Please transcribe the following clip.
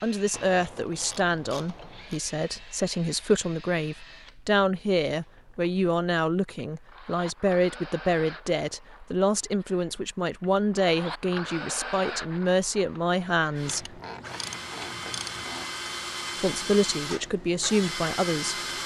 "Under this earth that we stand on," he said, setting his foot on the grave, "down here, where you are now looking, lies buried with the buried dead, the last influence which might one day have gained you respite and mercy at my hands. Responsibility which could be assumed by others,